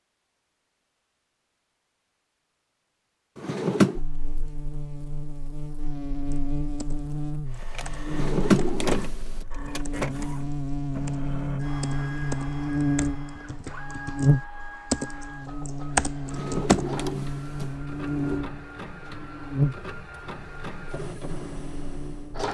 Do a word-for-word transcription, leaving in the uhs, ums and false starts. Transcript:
Mm-hmm.